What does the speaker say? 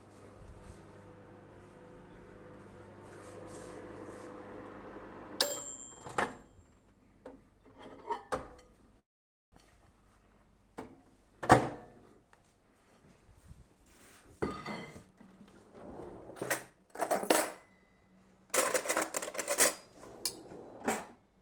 (no speech)